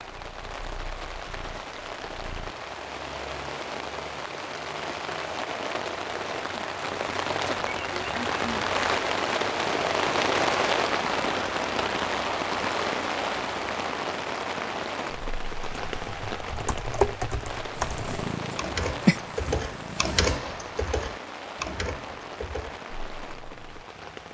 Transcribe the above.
(no speech)